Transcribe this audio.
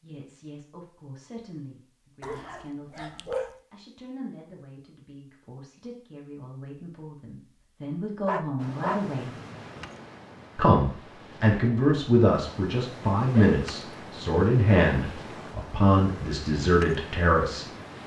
Yes, of course, certainly, agreed Miss Kendleton, as she turned and led the way to the big four-seated carryall waiting for them. Then we'll go home right away. Come and converse with us for just 5 minutes, sword in hand, upon this deserted terrace.